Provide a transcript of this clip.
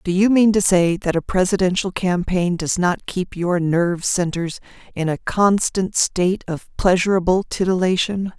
Do you mean to say that a presidential campaign does not keep your nerve centers in a constant state of pleasurable titillation?